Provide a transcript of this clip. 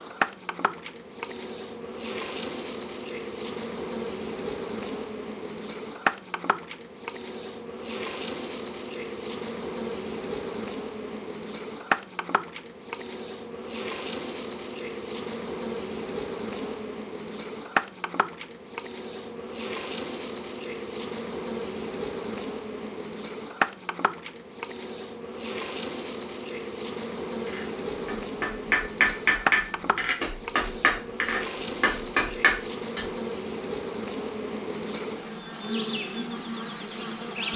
(no speech)